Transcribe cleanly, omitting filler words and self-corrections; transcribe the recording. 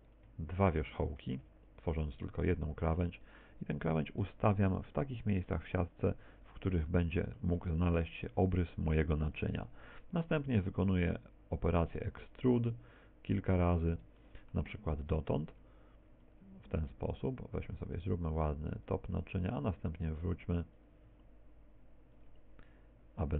2 wierzchołki, tworząc tylko jedną krawędź i tę krawędź ustawiam w takich miejscach w siatce, w których będzie mógł znaleźć się obrys mojego naczynia. Następnie wykonuję operację extrude kilka razy, na przykład dotąd, w ten sposób. Weźmy sobie, zróbmy ładny top naczynia, a następnie wróćmy, aby